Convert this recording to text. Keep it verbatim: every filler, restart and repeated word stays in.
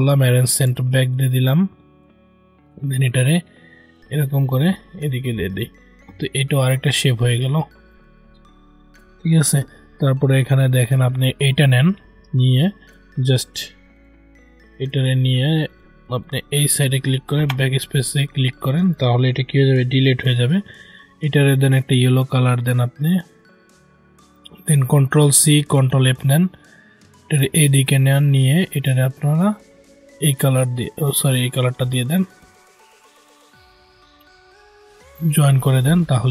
Arrange centre back দিয়ে দিলাম, দেন এটারে এরকম করে এদিকে দিয়ে দিই। তো এটাও আরেকটা শেপ হয়ে গেল, ঠিক আছে। তারপরে এখানে দেখেন আপনি এইটা নেন, নিয়ে জাস্ট এটারে নিয়ে আপনি এই সাইডে ক্লিক করে ব্যাক স্পেসে ক্লিক করেন, তাহলে এটা কি হয়ে যাবে, ডিলিট হয়ে যাবে। এটারে দেন একটা ইয়েলো কালার দেন আপনি, দেন কন্ট্রোল সি কন্ট্রোল এফ নেন, এটারে এইদিকে নেন, নিয়ে এটারে আপনারা এই কালার দিয়ে ও সরি এই কালারটা দিয়ে দেন, জয়েন করে দেন, তাহলে